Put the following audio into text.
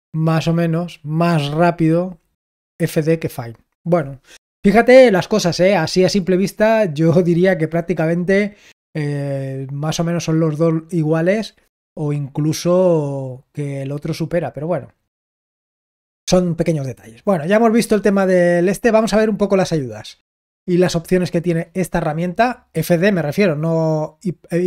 más o menos más rápido FD que Fine. Bueno, fíjate las cosas, así a simple vista yo diría que prácticamente más o menos son los dos iguales o incluso que el otro supera, pero bueno, son pequeños detalles. Bueno, ya hemos visto el tema del vamos a ver un poco las ayudas y las opciones que tiene esta herramienta, FD me refiero, no